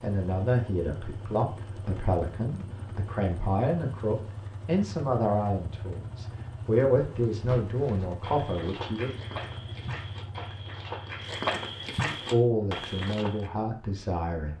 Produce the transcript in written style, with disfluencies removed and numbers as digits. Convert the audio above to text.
and another here a picklock, a pelican, a crampi and a crook, and some other iron tools, wherewith there was no door nor coffer which he would all that your noble heart desireth.